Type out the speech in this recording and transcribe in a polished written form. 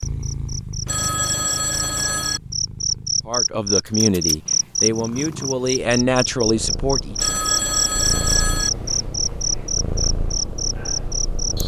Part of the community, they will mutually and naturally support each other.